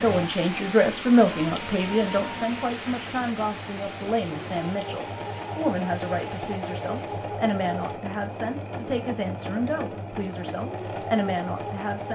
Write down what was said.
Go and change your dress for milking, Octavia, and don't spend quite so much time gossiping up the lane with Sam Mitchell. A woman has a right to please herself, and a man ought to have sense to take his answer and go. Please herself, and a man ought to have sense